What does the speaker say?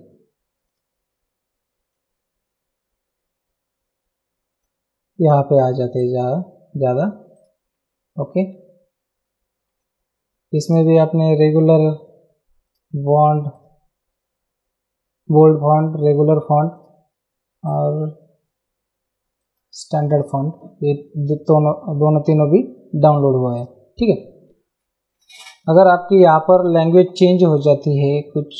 यहाँ पे आ जाते हैं ज़्यादा। ओके, इसमें भी आपने regular bond, bold font, regular font और स्टैंडर्ड फॉन्ट, ये दोनों तीनों भी डाउनलोड हुआ है। ठीक है, अगर आपकी यहाँ पर लैंग्वेज चेंज हो जाती है, कुछ